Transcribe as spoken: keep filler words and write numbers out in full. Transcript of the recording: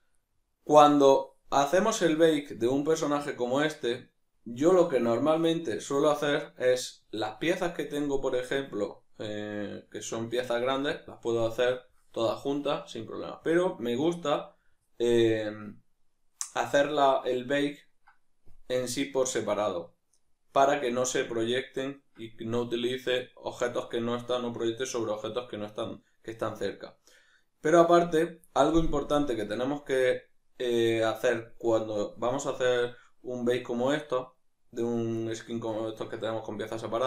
Cuando hacemos el bake de un personaje como este, yo lo que normalmente suelo hacer es las piezas que tengo, por ejemplo, eh, que son piezas grandes, las puedo hacer todas juntas sin problema. Pero me gusta eh, hacer la, el bake en sí por separado, para que no se proyecten y no utilice objetos que no están o proyecte sobre objetos que no están, que están cerca. Pero aparte, algo importante que tenemos que eh, hacer cuando vamos a hacer un bake como esto, de un skin como estos que tenemos con piezas separadas,